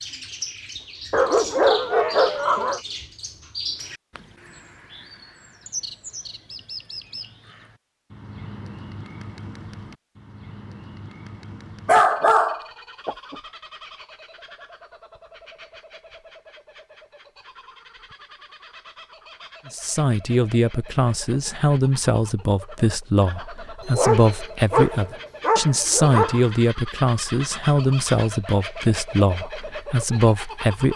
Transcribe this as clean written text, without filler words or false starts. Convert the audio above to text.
The society of the upper classes held themselves above this law, as above every other. The society of the upper classes held themselves above this law, as above every